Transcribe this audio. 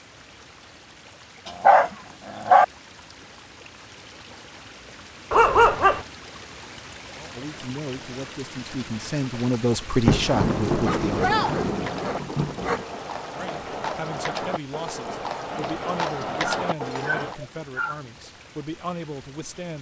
To know to what distance we can send one of those pretty shots with which we are having such heavy losses would be unable to withstand the United Confederate armies, would be unable to withstand